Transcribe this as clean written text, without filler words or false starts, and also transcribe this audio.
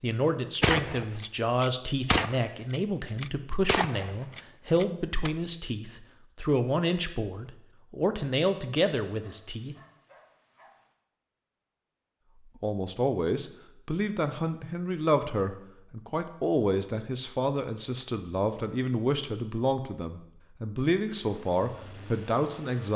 The inordinate strength of his jaws, teeth, and neck enabled him to push a nail held between his teeth through a 1-inch board, or to nail together with his teeth. Almost always believed that Henry loved her, and quite always that his father and sister loved and even wished her to belong to them. And believing so far, her doubts and anxieties